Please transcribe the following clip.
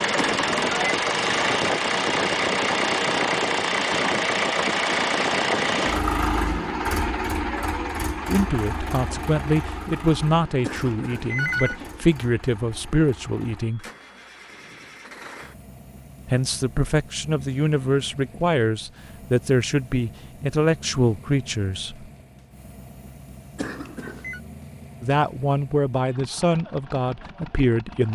Into it. Consequently, it was not a true eating, but figurative of spiritual eating. Hence, the perfection of the universe requires that there should be intellectual creatures. That one whereby the Son of God appeared in